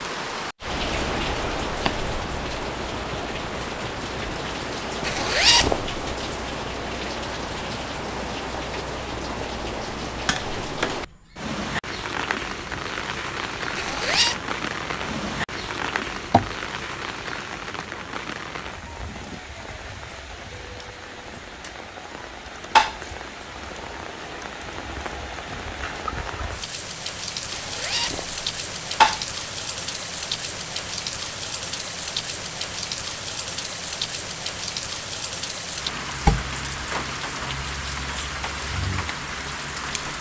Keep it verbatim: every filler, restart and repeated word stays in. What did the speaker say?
(no speech)